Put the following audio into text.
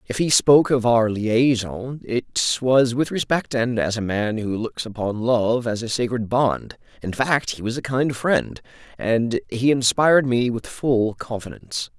If he spoke of our liaison, it was with respect and as a man who looks upon love as a sacred bond. In fact, he was a kind friend, and he inspired me with full confidence.